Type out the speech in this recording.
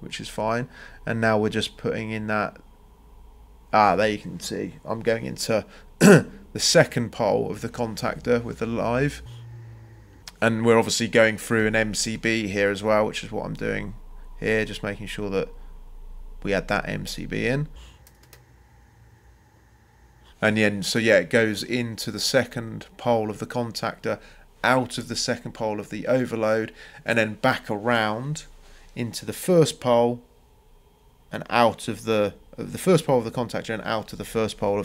which is fine. And now we're just putting in that. There you can see I'm going into the second pole of the contactor with the live. And we're obviously going through an MCB here as well, which is what I'm doing here, just making sure that we add that MCB in. And then, so yeah, it goes into the second pole of the contactor, out of the second pole of the overload, and then back around into the first pole and out of the first pole of the contactor and out of the first pole